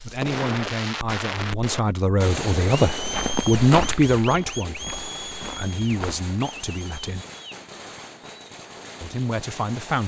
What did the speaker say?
But anyone who came either on one side of the road or the other would not be the right one, and he was not to be let in. I told him where to find the fountain.